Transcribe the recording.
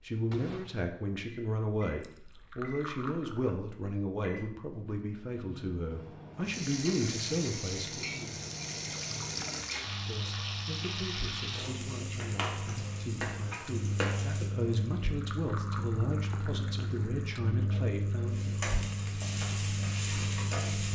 She will never attack when she can run away, although she knows well that running away would probably be fatal to her. I should be willing to sell the place for if the people Jaffet owes much of its wealth to the large deposits of the rare china clay found here.